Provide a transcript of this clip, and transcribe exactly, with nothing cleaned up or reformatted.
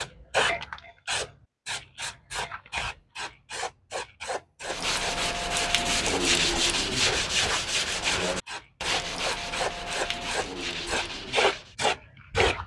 (no speech)